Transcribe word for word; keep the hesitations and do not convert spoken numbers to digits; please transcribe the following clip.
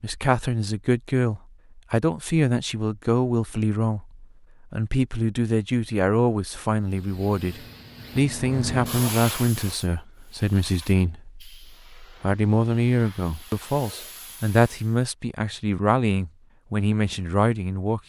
Miss Catherine is a good girl. I don't fear that she will go wilfully wrong, and people who do their duty are always finally rewarded." "These things happened last winter, sir," said Missus Dean. "Hardly more than a year ago." So false, and that he must be actually rallying when he mentioned riding and walking